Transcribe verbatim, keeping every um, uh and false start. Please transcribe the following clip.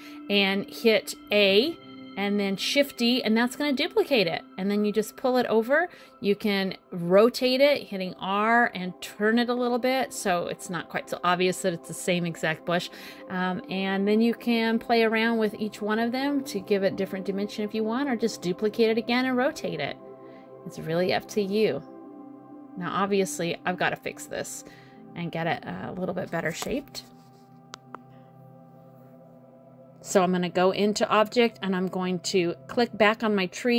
and hit A and then Shift D, and that's going to duplicate it. And then you just pull it over. You can rotate it, hitting R, and turn it a little bit so it's not quite so obvious that it's the same exact bush. Um, and then you can play around with each one of them to give it different dimension if you want, or just duplicate it again and rotate it. It's really up to you. Now, obviously, I've got to fix this and get it a little bit better shaped. So I'm going to go into Object, and I'm going to click back on my tree